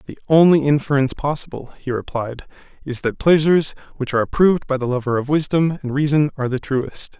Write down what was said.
"The only inference possible," he replied, "is that pleasures which are approved by the lover of wisdom and reason are the truest."